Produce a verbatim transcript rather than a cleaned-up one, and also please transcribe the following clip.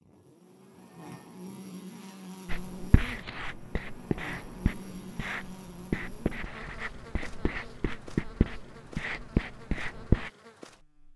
(no speech)